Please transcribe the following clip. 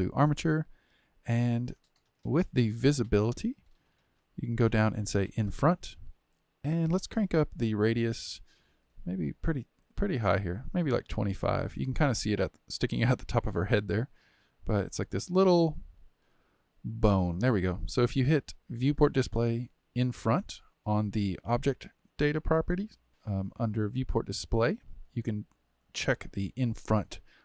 armature, and with the visibility, you can go down and say in front, and let's crank up the radius, maybe pretty high here, maybe like 25. You can kind of see it sticking out the top of her head there, but it's like this little bone. There we go. So if you hit viewport display in front on the object data properties under viewport display, you can check the in front